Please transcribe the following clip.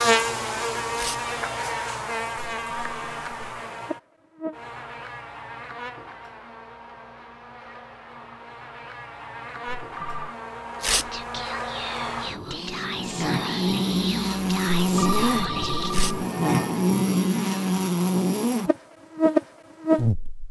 (no speech)